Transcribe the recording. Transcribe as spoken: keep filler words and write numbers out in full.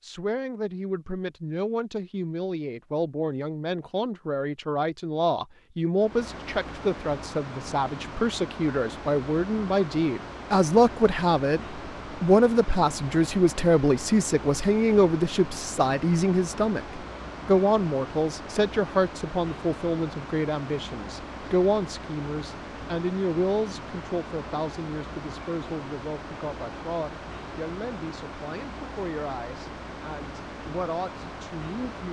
swearing that he would permit no one to humiliate well-born young men contrary to right and law, Eumolpus checked the threats of the savage persecutors by word and by deed. As luck would have it, one of the passengers who was terribly seasick was hanging over the ship's side, easing his stomach. Go on, mortals, set your hearts upon the fulfillment of great ambitions. Go on, schemers, and in your wills control for a thousand years the disposal of the wealth you got by fraud. Young men, be so pliant before your eyes, and what ought to move you